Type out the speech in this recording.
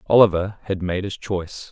Oliver had made his choice.